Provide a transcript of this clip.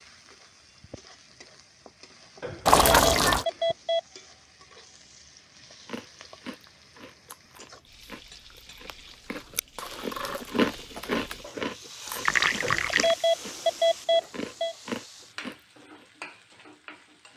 (no speech)